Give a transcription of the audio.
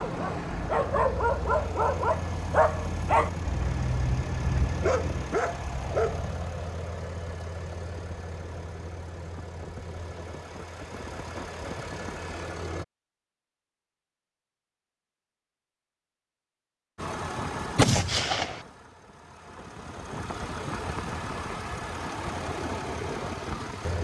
(no speech)